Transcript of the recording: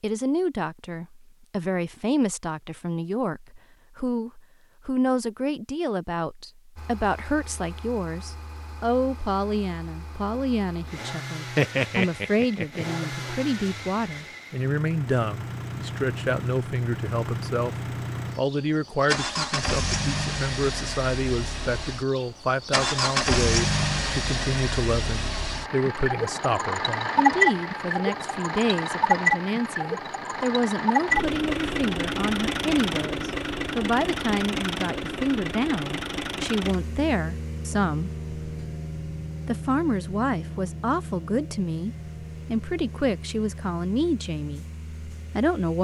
It is a new doctor, a very famous doctor from New York, who knows a great deal about hurts like yours." "Oh, Pollyanna, he chuckled. "I'm afraid you're getting into pretty deep water." And he remained dumb. He stretched out no finger to help himself. All that he required to keep himself a decent member of society was that the girl 5,000 miles away should continue to love him. They were putting a stopper upon it. Indeed, for the next few days, according to Nancy, there wasn't no putting of your finger on her anyways, for by the time you got your finger down, she weren't there, some. "The farmer's wife was awful good to me, and pretty quick she was calling me Jamie. I don't know why.